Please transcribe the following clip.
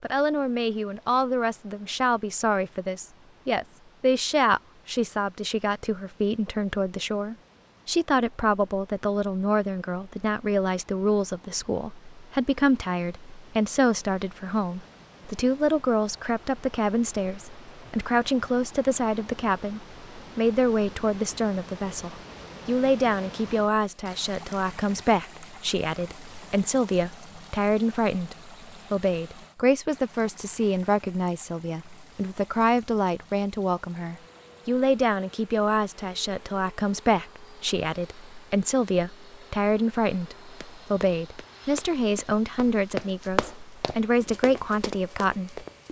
But Elinor Mayhew and all the rest of them shall be sorry for this. Yes, they shall," she sobbed as she got to her feet and turned toward the shore. She thought it probable that the little Northern girl did not realize the rules of the school, had become tired, and so started for home. The two little girls crept up the cabin stairs, and crouching close to the side of the cabin, made their way toward the stern of the vessel. "You lay down and keep your eyes tight shut till I comes back," she added, and Sylvia, tired and frightened, obeyed. Grace was the first to see and recognize Sylvia, and with a cry of delight ran to welcome her. "You lay down and keep your eyes tight shut till I comes back," she added, and Sylvia, tired and frightened, obeyed. Mr. Hayes owned hundreds of Negroes, and raised a great quantity of cotton.